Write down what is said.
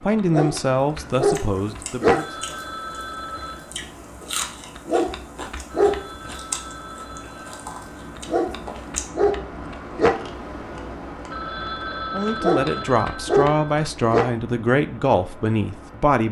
finding themselves thus opposed to the birds. Only to let it drop straw by straw into the great gulf beneath, body